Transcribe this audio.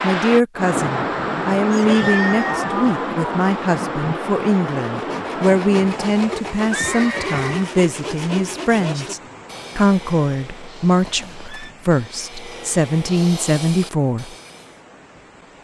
My dear cousin, I am leaving next week with my husband for England, where we intend to pass some time visiting his friends. Concord, March 1st, 1774.